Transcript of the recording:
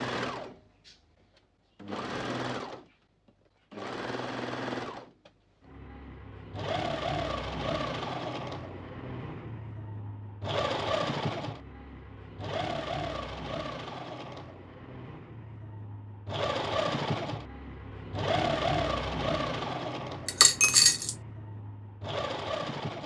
(no speech)